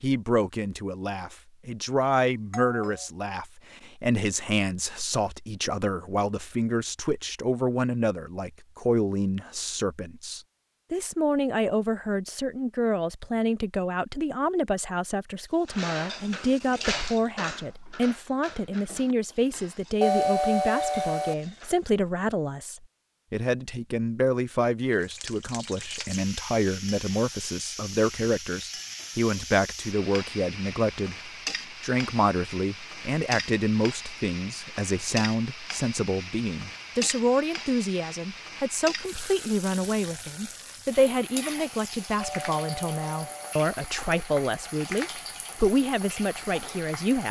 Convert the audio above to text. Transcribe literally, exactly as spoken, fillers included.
He broke into a laugh, a dry, murderous laugh, and his hands sought each other while the fingers twitched over one another like coiling serpents. This morning I overheard certain girls planning to go out to the Omnibus House after school tomorrow and dig up the poor hatchet and flaunt it in the seniors' faces the day of the opening basketball game, simply to rattle us. It had taken barely five years to accomplish an entire metamorphosis of their characters. He went back to the work he had neglected, drank moderately, and acted in most things as a sound, sensible being. The sorority enthusiasm had so completely run away with him that they had even neglected basketball until now. Or a trifle less rudely, but we have as much right here as you have.